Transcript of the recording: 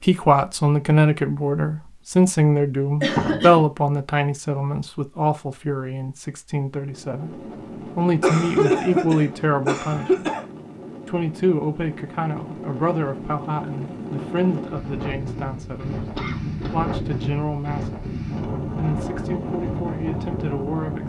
Pequots on the Connecticut border, sensing their doom, fell upon the tiny settlements with awful fury in 1637, only to meet with equally terrible punishment. 22. Opecacano, a brother of Powhatan, the friend of the Jamestown settlers, launched a general massacre, and in 1644 he attempted a war of